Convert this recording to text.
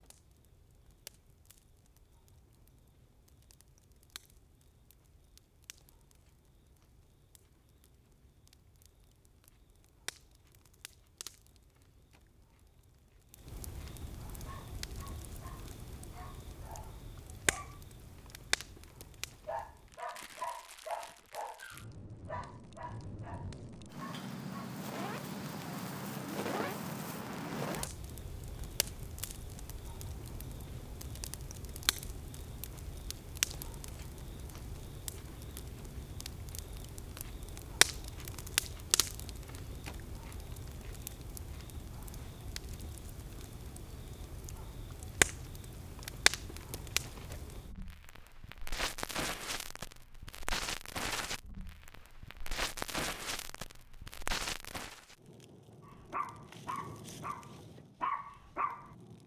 (no speech)